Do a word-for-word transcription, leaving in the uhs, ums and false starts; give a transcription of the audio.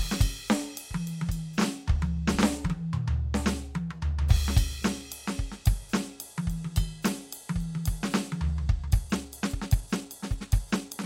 (no speech)